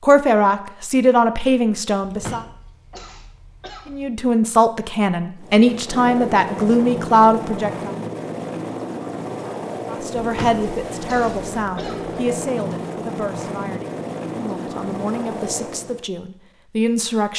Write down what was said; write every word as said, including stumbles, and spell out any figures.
Courfeyrac, seated on a paving stone beside, continued to insult the cannon, and each time that that gloomy cloud of projectiles crossed overhead with its terrible sound, he assailed it with a burst of irony. On the morning of the sixth of June, the insurrection